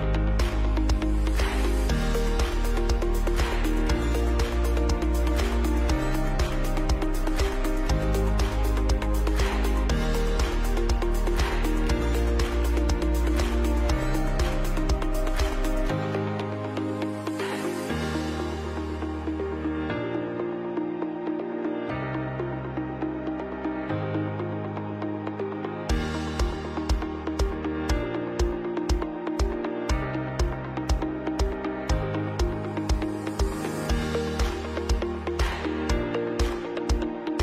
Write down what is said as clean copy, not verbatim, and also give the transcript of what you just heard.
(no speech)